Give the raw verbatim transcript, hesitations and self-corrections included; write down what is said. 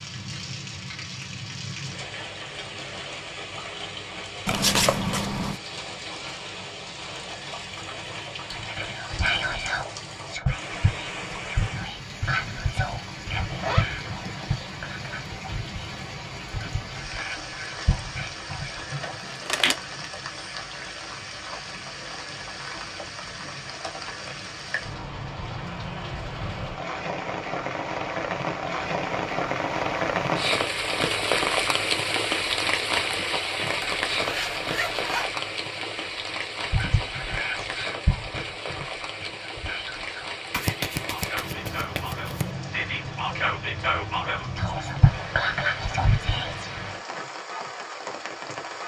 (no speech)